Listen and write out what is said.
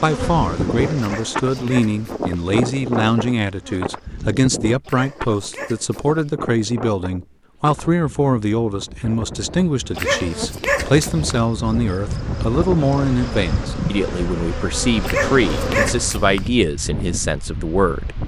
By far, the greater number stood leaning in lazy, lounging attitudes against the upright posts that supported the crazy building, while 3 or 4 of the oldest and most distinguished of the chiefs placed themselves on the earth a little more in advance. Immediately when we perceive the tree consists of ideas in his sense of the word.